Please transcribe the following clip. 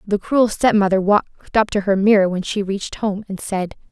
The cruel stepmother walked up to her mirror when she reached home and said,